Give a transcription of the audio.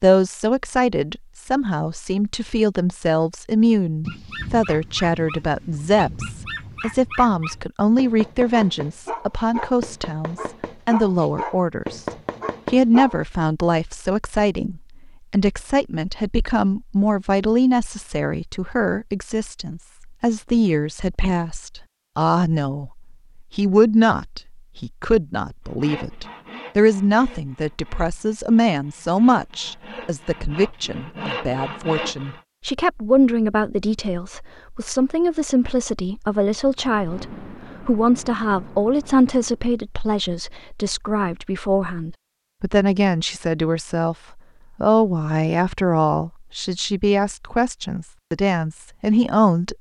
Those so excited somehow seemed to feel themselves immune. Feather chattered about Zeps, as if bombs could only wreak their vengeance upon coast towns and the lower orders. He had never found life so exciting, and excitement had become more vitally necessary to her existence as the years had passed. Ah, no, he would not, he could not believe it. There is nothing that depresses a man so much as the conviction of bad fortune. She kept wondering about the details, with something of the simplicity of a little child who wants to have all its anticipated pleasures described beforehand. But then again she said to herself, oh, why, after all, should she be asked questions? The dance, and he owned